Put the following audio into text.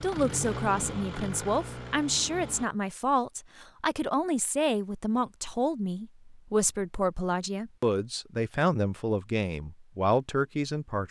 Don't look so cross at me, Prince Wolf. I'm sure it's not my fault. I could only say what the monk told me, whispered poor Pelagia. Woods, they found them full of game, wild turkeys and partridges.